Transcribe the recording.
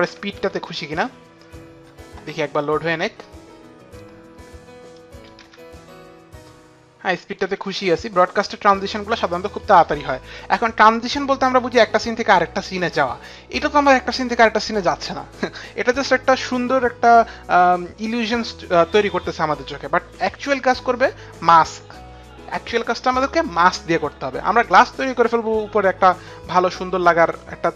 স্পিডটাতে খুশি কিনা দেখি, একবার লোড হয়ে নেক। হ্যাঁ, স্পিডটাতে খুশি আছি। ব্রডকাস্টের ট্রানজিশনগুলো সাধারণত খুব তাড়াতাড়ি হয়। এখন ট্রানজিশন বলতে আমরা বুঝি একটা সিন থেকে আরেকটা সিনে যাওয়া। এটা তো আমার একটা সিন থেকে আরেকটা সিনে যাচ্ছে না, এটা জাস্ট একটা সুন্দর একটা ইলিউশন তৈরি করতেছে আমাদের চোখে। বাট অ্যাকচুয়াল কাজ করবে মাস্ক। অ্যাকচুয়াল কাজটা আমাদেরকে মাস্ক দিয়ে করতে হবে। আমরা গ্লাস তৈরি করে ফেলবো উপরে একটা ভালো সুন্দর লাগার একটা